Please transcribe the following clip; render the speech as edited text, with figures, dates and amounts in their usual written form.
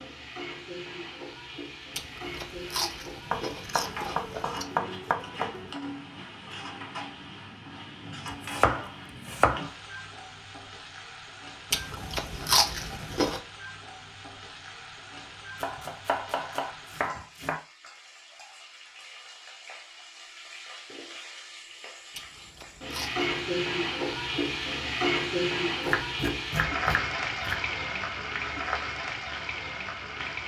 (no speech)